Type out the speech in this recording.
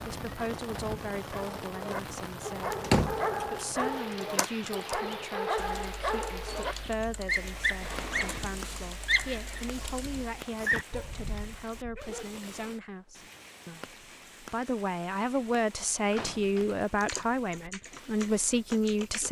This proposal was all very plausible anyway, sincere, but certainly with the usual penetration and acuteness looked further than the surface and found flaw. Yeah, and he told me that he had abducted her and held her a prisoner in his own house. By the way, I have a word to say to you about highwaymen, and was seeking you to